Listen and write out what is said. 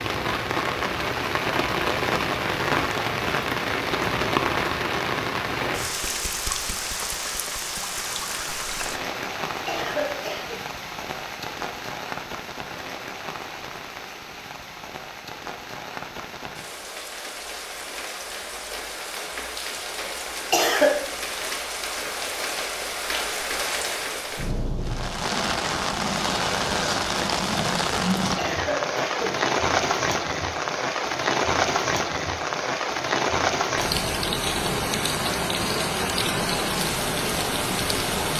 (no speech)